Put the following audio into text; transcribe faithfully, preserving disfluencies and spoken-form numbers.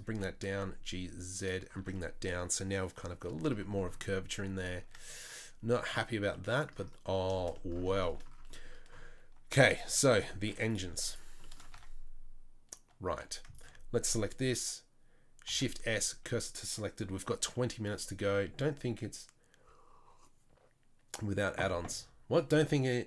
bring that down, G Z, and bring that down. So now we've kind of got a little bit more of curvature in there. Not happy about that, but oh well. Okay, so the engines. Right, let's select this. Shift S, cursor to selected. We've got twenty minutes to go. Don't think it's without add-ons. What? Don't think